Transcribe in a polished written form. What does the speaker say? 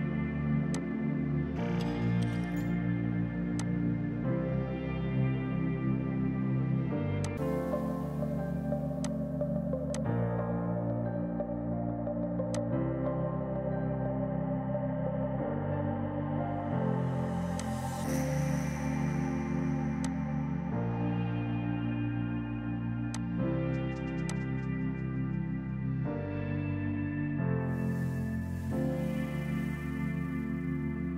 (no speech)